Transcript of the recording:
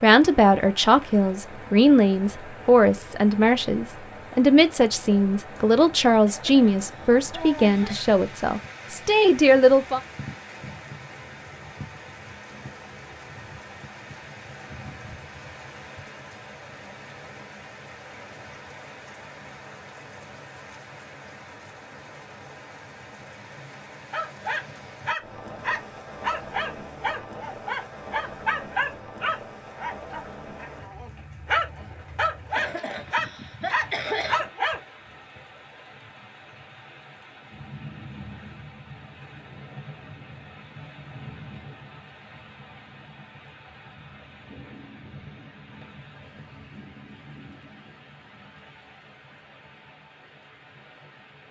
Round about are chalk hills, green lanes, forests, and marshes, and amid such scenes the little Charles genius first began to show itself. "Stay, dear little fox!"